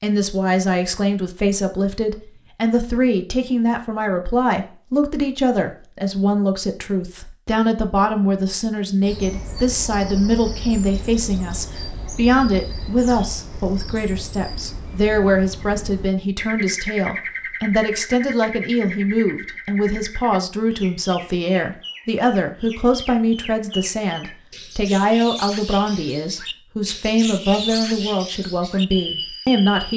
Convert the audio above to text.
In this wise I exclaimed with face uplifted, and the three, taking that for my reply, looked at each other as one looks at truth. Down at the bottom were the sinners naked, this side the middle came they facing us, beyond it with us, but with greater steps. There where his breast had been he turned his tail, and that extended like an eel he moved, and with his paws drew to himself the air. The other, who close by me treads the sand, Tegaio Aldobrandi is, whose fame above there in the world should welcome be. I am not he.